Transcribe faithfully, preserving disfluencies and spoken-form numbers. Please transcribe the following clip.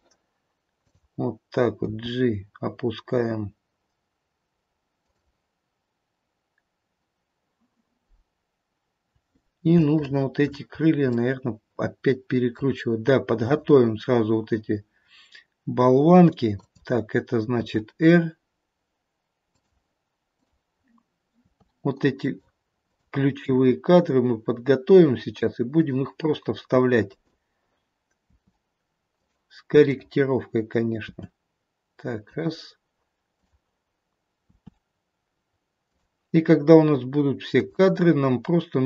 Вот так вот G опускаем и нужно вот эти крылья, наверное, опять перекручивать. Да, подготовим сразу вот эти болванки. Так, это значит R. Вот эти ключевые кадры мы подготовим сейчас и будем их просто вставлять. С корректировкой, конечно. Так, раз. И когда у нас будут все кадры, нам просто